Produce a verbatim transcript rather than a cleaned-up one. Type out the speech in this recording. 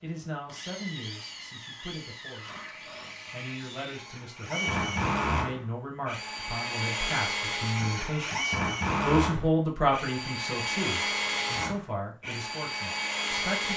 It is now seven years since you quitted the force, and in your letters to Mister Heatherstone, you made no remark upon what had passed between you and patients. Those who hold the property think so too, and so far it is fortunate. Expect to